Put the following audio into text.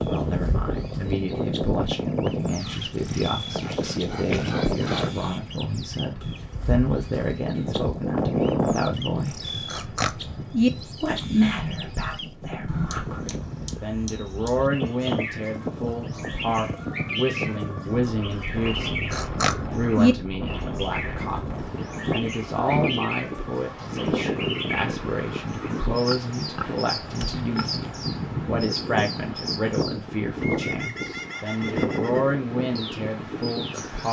Well, never mind. Immediately after watching him looking anxiously at the officers to see if they thought he was ironical, he said, then was there again and spoke now to me in a loud voice. What matter about their mockery? Then did a roaring wind tear the full hearth, whistling, whizzing, and piercing, through unto me a black coffin. And it is all my poetization and aspiration to compose and to collect into unity what is fragment and riddle and fearful chance. Then did a roaring wind tear the full